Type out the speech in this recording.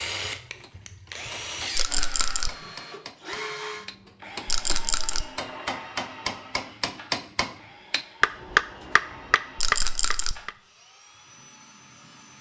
(no speech)